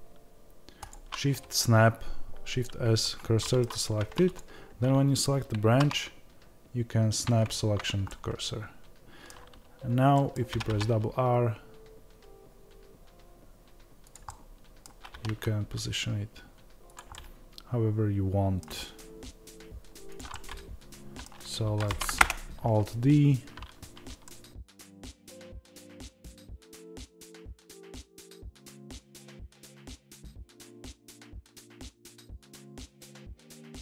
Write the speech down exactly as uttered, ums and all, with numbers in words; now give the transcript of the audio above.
Shift snap, Shift S cursor to select it. Then when you select the branch, you can snap selection to cursor. And now if you press double R, you can position it however you want. So let's Alt D.